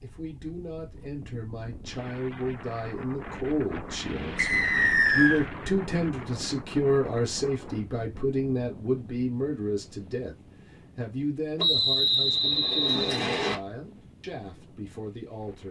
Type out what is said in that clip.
If we do not enter, my child will die in the cold, she answered. We were too tender to secure our safety by putting that would-be murderess to death. Have you then the heart, husband, to kill your own child? Shaft before the altar.